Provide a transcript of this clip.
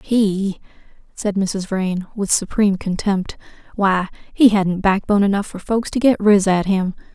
He, said Mrs. Vrain, with supreme contempt. Why, he hadn't backbone enough for folks to get riz at him.